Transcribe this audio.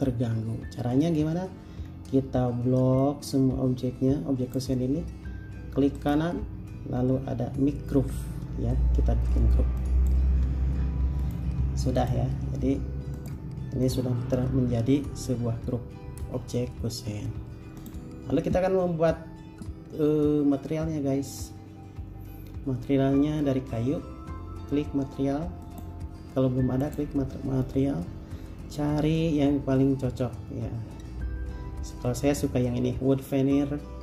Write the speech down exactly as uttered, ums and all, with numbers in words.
terganggu. Caranya gimana? Kita blok semua objeknya, objek kosen ini, klik kanan, lalu ada mic group ya, kita bikin grup. Sudah ya, jadi ini sudah menjadi sebuah grup objek kosen. Lalu kita akan membuat uh, materialnya guys. Materialnya dari kayu, klik material, kalau belum ada klik material, cari yang paling cocok ya. Kalau saya suka yang ini, wood veneer